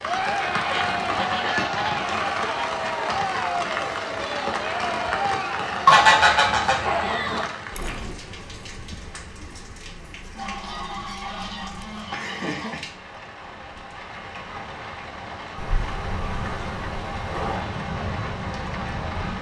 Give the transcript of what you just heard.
(no speech)